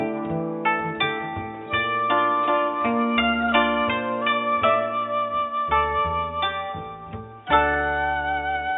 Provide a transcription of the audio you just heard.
(no speech)